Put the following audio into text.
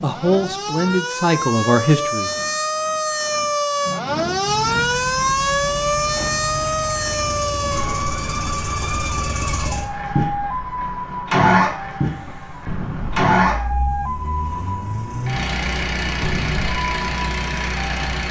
a whole splendid cycle of our history.